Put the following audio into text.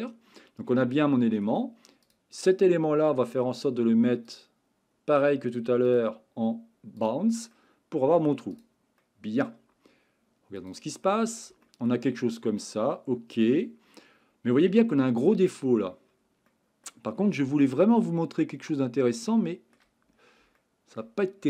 Donc on a bien mon élément. Cet élément-là, on va faire en sorte de le mettre pareil que tout à l'heure en bounce pour avoir mon trou. Bien. Regardons ce qui se passe. On a quelque chose comme ça. OK. Mais vous voyez bien qu'on a un gros défaut là. Par contre, je voulais vraiment vous montrer quelque chose d'intéressant, mais ça va pas être terrible.